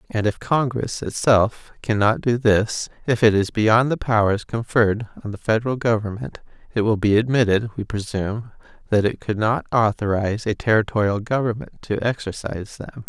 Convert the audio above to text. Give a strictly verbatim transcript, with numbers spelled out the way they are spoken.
And if Congress itself cannot do this, if it is beyond the powers conferred on the federal government, it will be admitted, we presume, that it could not authorize a territorial government to exercise them.